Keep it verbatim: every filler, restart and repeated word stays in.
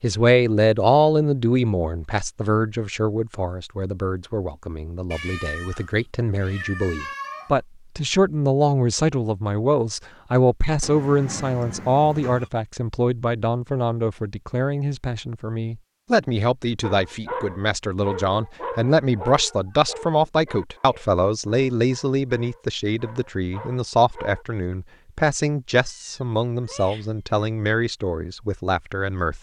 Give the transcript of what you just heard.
His way led all in the dewy morn past the verge of Sherwood Forest, where the birds were welcoming the lovely day with a great and merry jubilee. But to shorten the long recital of my woes, I will pass over in silence all the artifacts employed by Don Fernando for declaring his passion for me. Let me help thee to thy feet, good Master Little John, and let me brush the dust from off thy coat. Out fellows lay lazily beneath the shade of the tree in the soft afternoon, passing jests among themselves and telling merry stories with laughter and mirth.